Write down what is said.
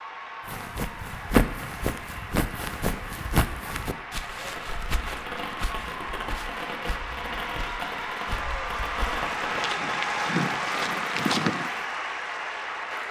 (no speech)